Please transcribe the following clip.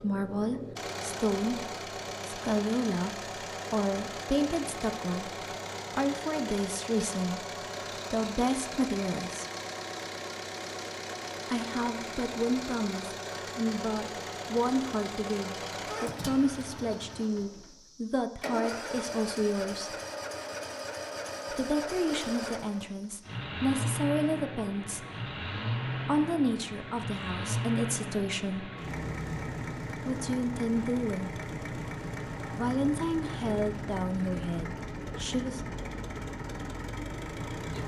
marble, stone, scalera, or painted stucco are for this reason the best materials. I have but one promise and but one heart to give. That promise is pledged to you. That heart is also yours. The decoration of the entrance necessarily depends on the nature of the house and its situation. What do you intend doing? Valentine held down her head.